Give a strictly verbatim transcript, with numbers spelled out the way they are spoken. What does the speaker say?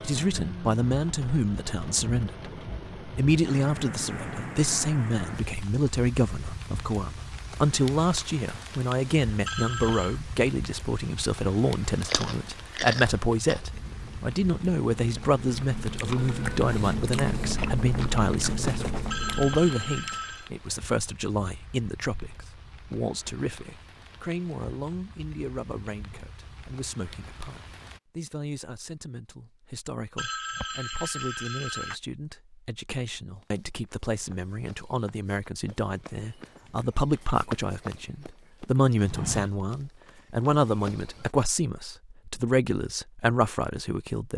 It is written by the man to whom the town surrendered. Immediately after the surrender, this same man became military governor of Coamo. Until last year, when I again met young Barreau gaily disporting himself at a lawn tennis tournament at Matapoisette. I did not know whether his brother's method of removing dynamite with an axe had been entirely successful. Although the heat, it was the first of July in the tropics, was terrific, Crane wore a long India rubber raincoat and was smoking a pipe. These values are sentimental, historical, and possibly to the military student, educational. Made to keep the place in memory and to honour the Americans who died there are the public park which I have mentioned, the monument on San Juan, and one other monument at Guasimas, to the regulars and Rough Riders who were killed there.